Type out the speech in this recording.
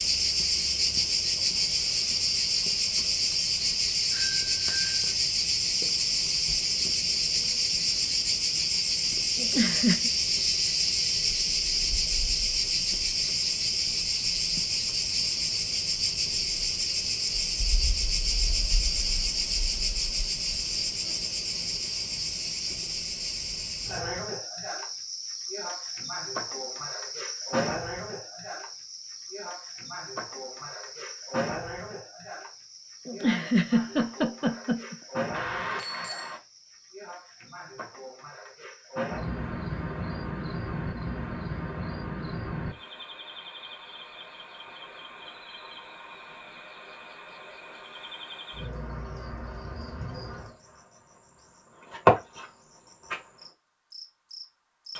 (no speech)